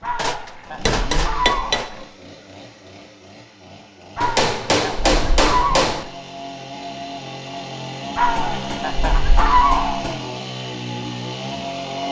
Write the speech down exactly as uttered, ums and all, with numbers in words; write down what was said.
(no speech)